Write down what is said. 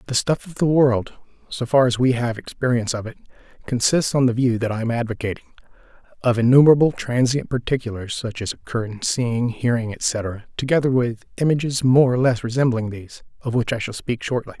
The stuff of the world, so far as we have experience of it, consists on the view that I am advocating, of innumerable transient particulars such as occurrence, seeing, hearing, etc., together with images more or less resembling these, of which I shall speak shortly.